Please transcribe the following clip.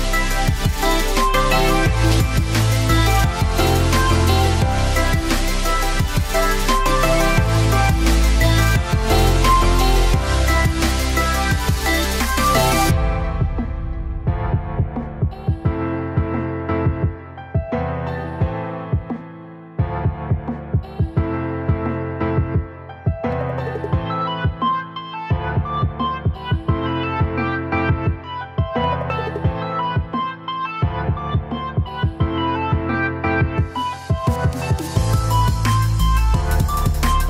(no speech)